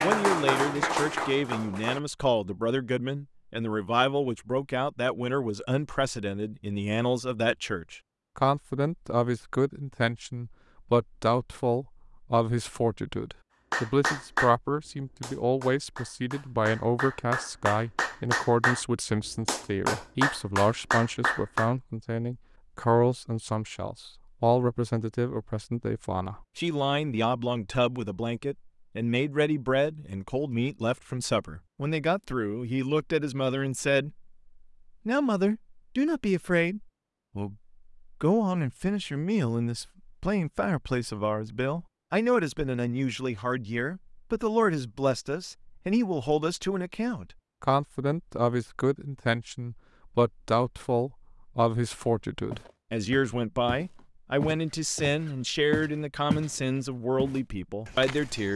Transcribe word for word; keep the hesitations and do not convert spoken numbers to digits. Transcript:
One year later, this church gave a unanimous call to Brother Goodman, and the revival which broke out that winter was unprecedented in the annals of that church. Confident of his good intention, but doubtful of his fortitude. The blizzards proper seemed to be always preceded by an overcast sky, in accordance with Simpson's theory. Heaps of large sponges were found containing corals and some shells, all representative of present-day fauna. She lined the oblong tub with a blanket, and made ready bread and cold meat left from supper. When they got through, he looked at his mother and said, "Now, Mother, do not be afraid." "Well, go on and finish your meal in this plain fireplace of ours, Bill. I know it has been an unusually hard year, but the Lord has blessed us, and He will hold us to an account." Confident of his good intention, but doubtful of his fortitude. As years went by, I went into sin and shared in the common sins of worldly people, cried their tears.